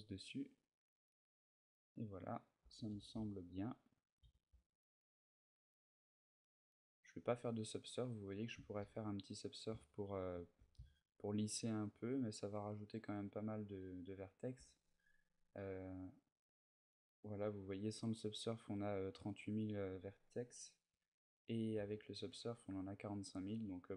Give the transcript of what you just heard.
dessus. Et voilà, ça me semble bien. Je vais pas faire de subsurf, vous voyez que je pourrais faire un petit subsurf pour lisser un peu, mais ça va rajouter quand même pas mal de vertex. Voilà, vous voyez, sans le subsurf on a 38 000 vertex, et avec le subsurf on en a 45 000, donc